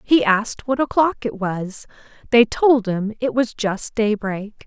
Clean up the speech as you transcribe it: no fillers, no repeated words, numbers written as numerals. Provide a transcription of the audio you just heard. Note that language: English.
He asked what o'clock it was. They told him it was just daybreak.